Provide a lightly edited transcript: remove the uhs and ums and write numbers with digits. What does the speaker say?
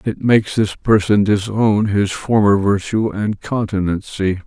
It makes this person disown his former virtue and continency.